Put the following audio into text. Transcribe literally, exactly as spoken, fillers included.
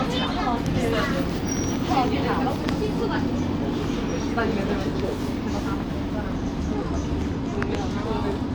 (no speech)